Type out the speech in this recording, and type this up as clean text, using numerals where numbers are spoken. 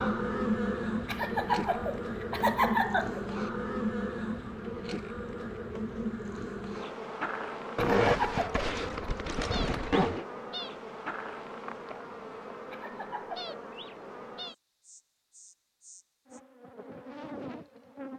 (no speech)